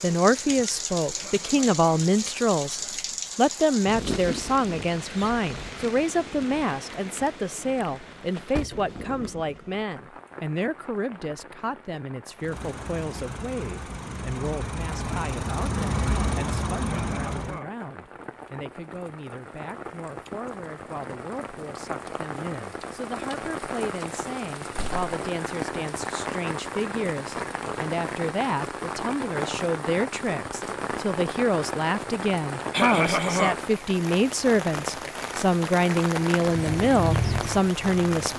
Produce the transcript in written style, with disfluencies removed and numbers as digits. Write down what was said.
Then Orpheus spoke, the king of all minstrels. Let them match their song against mine. So raise up the mast and set the sail, and face what comes like men. And there Charybdis caught them in its fearful coils of wave, and rolled mast high about them, and spun them round and round. And they could go neither back nor forward while the whirlpool sucked them in. So the harper played and sang, while the dancers danced strange figures. And after that, the tumblers showed their tricks, till the heroes laughed again. House sat 50 maidservants, some grinding the meal in the mill, some turning the